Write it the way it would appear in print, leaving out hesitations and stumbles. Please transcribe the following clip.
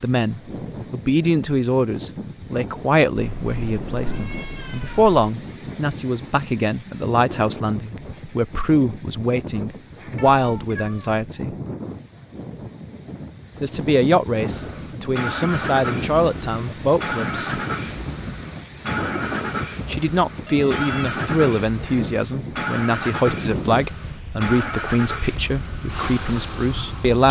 The men, obedient to his orders, lay quietly where he had placed them, and before long Natty was back again at the lighthouse landing, where Prue was waiting, wild with anxiety. "There's to be a yacht race between the Summerside and Charlottetown boat clubs." She did not feel even a thrill of enthusiasm when Natty hoisted a flag and wreathed the Queen's picture with creeping spruce.